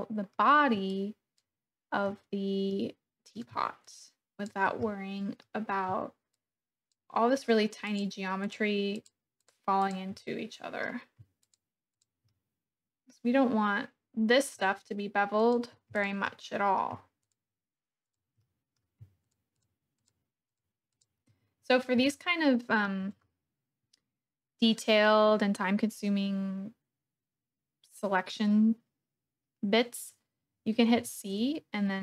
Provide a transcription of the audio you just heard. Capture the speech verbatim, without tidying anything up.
the body of the teapot without worrying about all this really tiny geometry falling into each other. So we don't want this stuff to be beveled very much at all. So for these kind of um, detailed and time-consuming selection bits, you can hit C and then